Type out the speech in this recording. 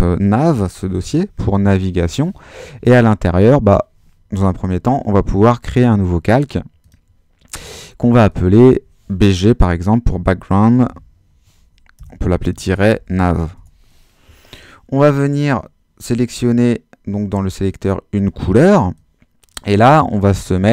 nav, ce dossier, pour navigation. Et à l'intérieur, dans un premier temps, on va pouvoir créer un nouveau calque qu'on va appeler BG, par exemple, pour background. On peut l'appeler -nav. On va venir sélectionner donc dans le sélecteur une couleur. Et là, on va se mettre